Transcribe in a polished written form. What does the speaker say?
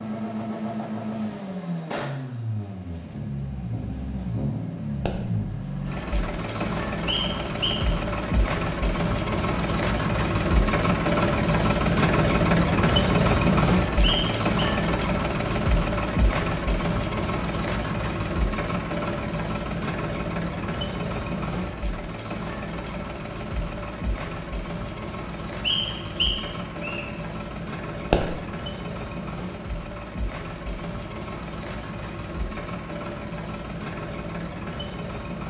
(no speech)